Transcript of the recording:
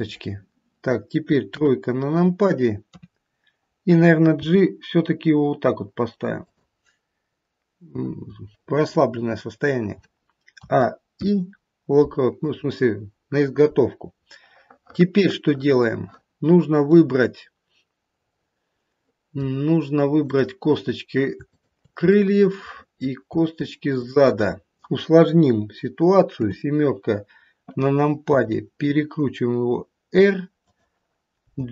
Так, теперь тройка на нампаде. И, наверное, G все-таки его вот так вот поставим. Расслабленное состояние. И локаут, ну, в смысле, на изготовку. Теперь что делаем? Нужно выбрать косточки крыльев и косточки зада. Усложним ситуацию. Семерка на нампаде. Перекручиваем его R.